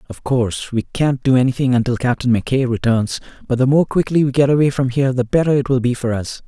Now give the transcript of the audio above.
Of course, we can't do anything until Captain McKay returns, but the more quickly we get away from here, the better it will be for us.